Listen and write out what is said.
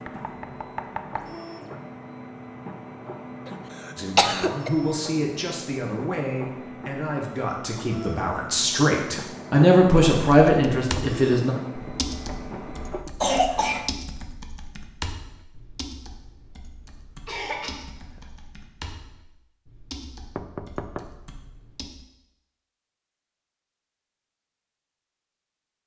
Who will see it just the other way, and I've got to keep the balance straight. I never push a private interest if it is not...